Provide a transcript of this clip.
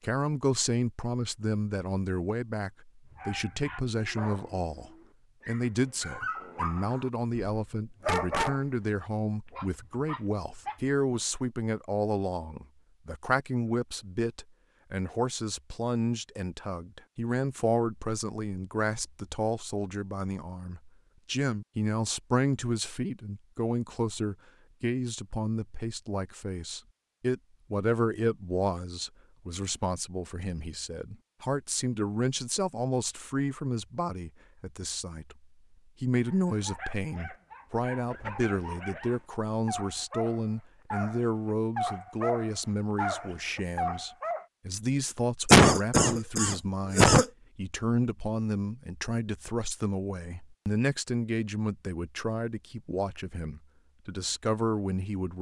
Karam Gosain promised them that on their way back, they should take possession of all. And they did so, and mounted on the elephant and returned to their home with great wealth. Fear was sweeping it all along. The cracking whips bit, and horses plunged and tugged. He ran forward presently and grasped the tall soldier by the arm. Jim, he now sprang to his feet and, going closer, gazed upon the paste-like face. It, whatever it was responsible for him, he said. Heart seemed to wrench itself almost free from his body at this sight. He made a noise of pain, cried out bitterly that their crowns were stolen and their robes of glorious memories were shams. As these thoughts went rapidly through his mind, he turned upon them and tried to thrust them away. In the next engagement they would try to keep watch of him, to discover when he would